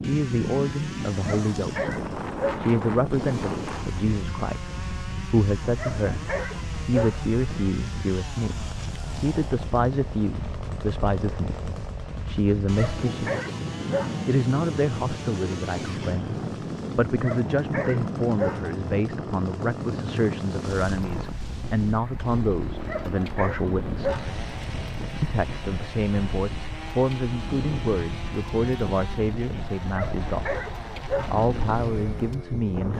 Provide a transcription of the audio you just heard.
He is the organ of the Holy Ghost. He is the representative of Jesus Christ, who has said to her, He that feareth you, feareth me. He that despiseth you, despiseth me. She is the mystery she is. It is not of their hostility that I complain, but because the judgment they have formed of her is based upon the reckless assertions of her enemies, and not upon those of impartial witnesses. The text of the same import forms the concluding words recorded of our Savior in St. Matthew's Gospel. All power is given to me in